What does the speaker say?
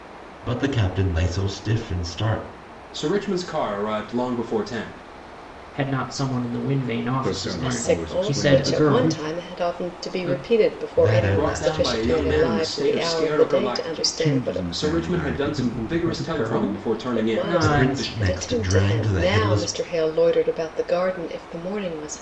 But the captain lay so stiff and stark. Sir Richmond's car arrived long before 10. Had not someone in the wind vane office he said a girl. At one time it had often to be repeated before anyone was sufficient to be alive for the hour of the day to understand what it was. Sir Richmond had done some vigorous telephoning before turning in. But it didn't to him. Now Mr. Hale loitered about the garden if the morning was